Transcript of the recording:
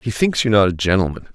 He thinks you're not a gentleman.